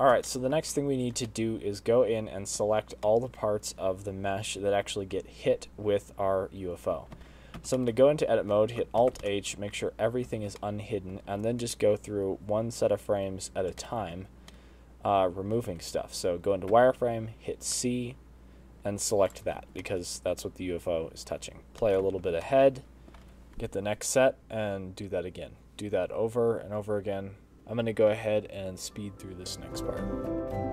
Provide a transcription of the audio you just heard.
Alright, so the next thing we need to do is go in and select all the parts of the mesh that actually get hit with our UFO. So I'm going to go into edit mode, hit Alt-H, make sure everything is unhidden, and then just go through one set of frames at a time, removing stuff. So go into wireframe, hit C, and select that, because that's what the UFO is touching. Play a little bit ahead, get the next set, and do that again. Do that over and over again. I'm going to go ahead and speed through this next part.